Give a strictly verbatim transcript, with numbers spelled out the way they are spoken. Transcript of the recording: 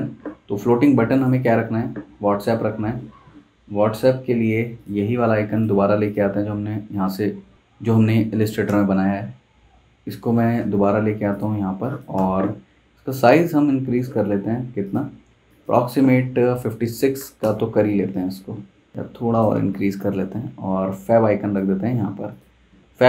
तो floating button हमें क्या रखना है, व्हाट्सएप रखना है। व्हाट्सएप के लिए यही वाला आइकन दोबारा लेके आते हैं जो हमने यहाँ से जो हमने इलस्ट्रेटर में बनाया है, इसको मैं दोबारा लेके आता हूँ यहाँ पर, और इसका साइज़ हम इंक्रीज़ कर लेते हैं, कितना अप्रॉक्सीमेट फिफ्टी सिक्स का तो कर ही लेते हैं इसको, या थोड़ा और इंक्रीज़ कर लेते हैं, और फैब आइकन रख देते हैं यहाँ पर।